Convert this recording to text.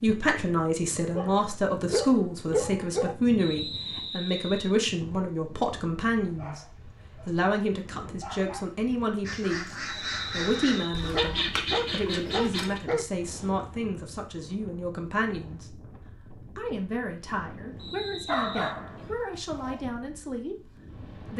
You patronize, he said, a master of the schools for the sake of his buffoonery, and make a rhetorician one of your pot companions, allowing him to cut his jokes on anyone he pleased. A witty man, no doubt, but it was an easy matter to say smart things of such as you and your companions. I am very tired. Where is my bed? Where I shall lie down and sleep?